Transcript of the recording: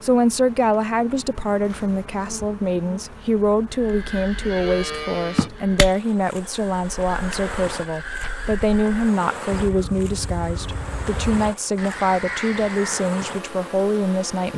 So when Sir Galahad was departed from the Castle of Maidens, he rode till he came to a waste forest, and there he met with Sir Launcelot and Sir Percival. But they knew him not, for he was new disguised. The two knights signified the two deadly sins which were wholly in this night